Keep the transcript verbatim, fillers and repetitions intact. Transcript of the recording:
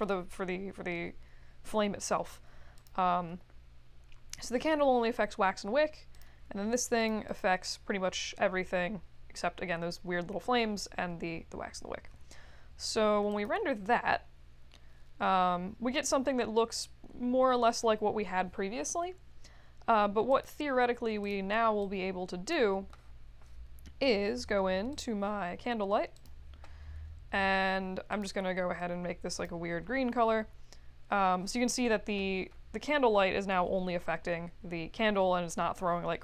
for the for the for the flame itself. Um, so the candle only affects wax and wick, and then this thing affects pretty much everything except, again, those weird little flames and the the wax and the wick. So when we render that, um, we get something that looks more or less like what we had previously. Uh, but what theoretically we now will be able to do is go into my candlelight, and I'm just gonna go ahead and make this like a weird green color. Um, so you can see that the the candlelight is now only affecting the candle, and it's not throwing like